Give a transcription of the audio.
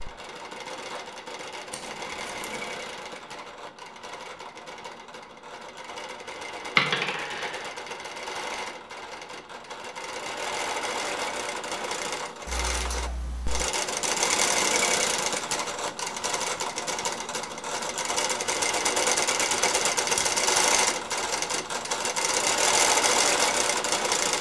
(no speech)